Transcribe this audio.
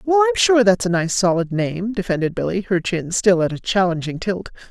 Well, I'm sure that's a nice solid name, defended Billy, her chin still at a challenging tilt.